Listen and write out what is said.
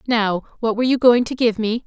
Now, what were you going to give me?